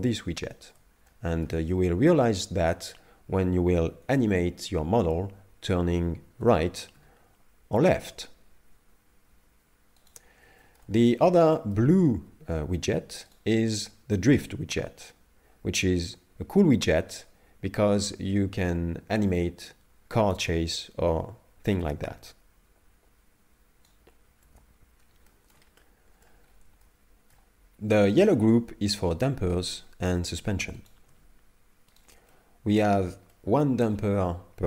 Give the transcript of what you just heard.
this widget. And you will realize that when you will animate your model turning right or left. The other blue widget is the drift widget, which is a cool widget because you can animate car chase or thing like that. The yellow group is for dampers and suspension. We have one damper per